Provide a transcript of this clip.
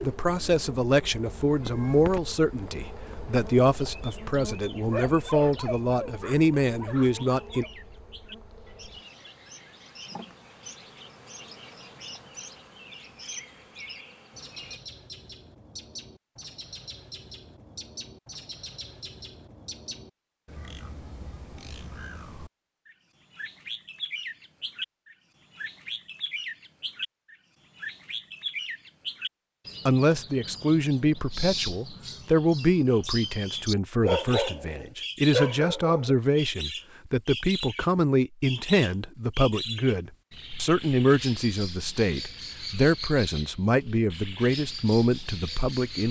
The process of election affords a moral certainty that the office of president will never fall to the lot of any man who is not in. Unless the exclusion be perpetual, there will be no pretense to infer the first advantage. It is a just observation that the people commonly intend the public good. Certain emergencies of the state, their presence might be of the greatest moment to the public